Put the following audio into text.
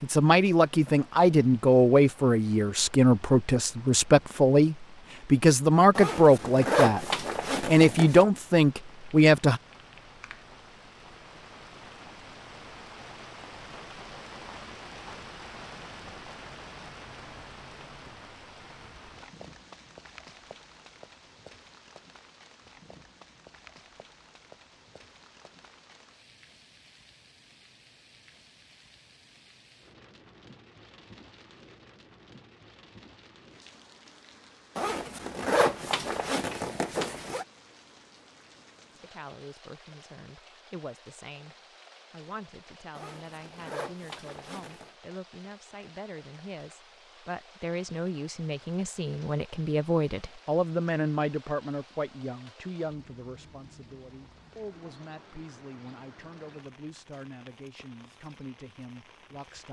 It's a mighty lucky thing I didn't go away for a year, Skinner protested respectfully, because the market broke like that. And if you don't think we have to... calories were concerned, it was the same. I wanted to tell him that I had a dinner coat at home that looked enough sight better than his, but there is no use in making a scene when it can be avoided. All of the men in my department are quite young, too young for the responsibility. Old was Matt Peasley when I turned over the Blue Star Navigation Company to him, lock, stock,